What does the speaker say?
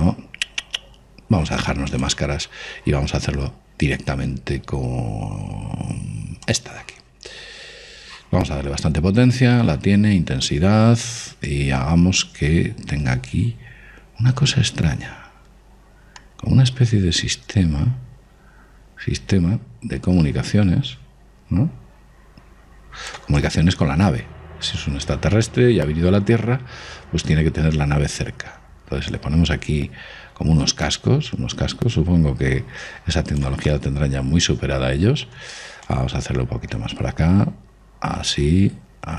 ¿no? Vamos a dejarnos de máscaras y vamos a hacerlo directamente con esta de aquí. Vamos a darle bastante potencia, la tiene, intensidad, y hagamos que tenga aquí una cosa extraña, como una especie de sistema de comunicaciones, ¿no? Comunicaciones con la nave. Si es un extraterrestre y ha venido a la Tierra, pues tiene que tener la nave cerca. Entonces le ponemos aquí como unos cascos, supongo que esa tecnología la tendrán ya muy superada ellos. Vamos a hacerlo un poquito más para acá, así,